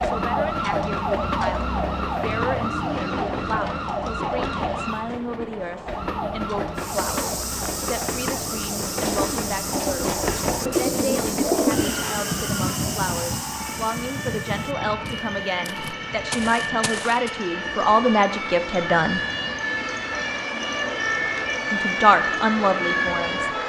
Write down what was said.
So better and happier grew the child. Fairer and sweeter grew the flower, till spring came smiling over the earth and woke the flowers, set free the streams, and welcomed back the birds. Then daily did the happy child sit amongst the flowers, longing for the gentle elf to come again, that she might tell her gratitude for all the magic gift had done. Into dark, unlovely forms,